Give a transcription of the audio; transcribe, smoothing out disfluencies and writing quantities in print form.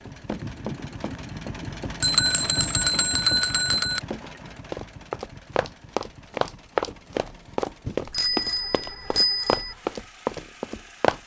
(no speech)